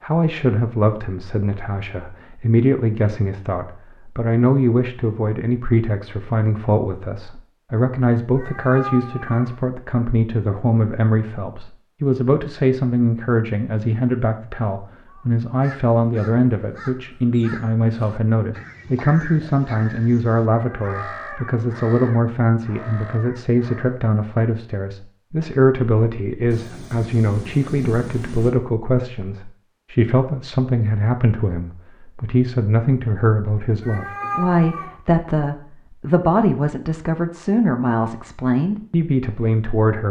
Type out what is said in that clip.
"How I should have loved him," said Natasha, immediately guessing his thought. "But I know you wish to avoid any pretext for finding fault with us. I recognize both the cars used to transport the company to the home of Emery Phelps." He was about to say something encouraging as he handed back the towel, when his eye fell on the other end of it, which, indeed, I myself had noticed. "They come through sometimes and use our lavatory, because it's a little more fancy and because it saves a trip down a flight of stairs." This irritability is, as you know, chiefly directed to political questions. She felt that something had happened to him, but he said nothing to her about his love. "Why, that the body wasn't discovered sooner," Miles explained. He'd be to blame toward her